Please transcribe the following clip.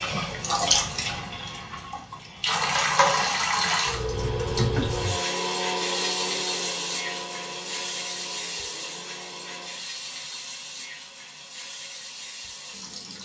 (no speech)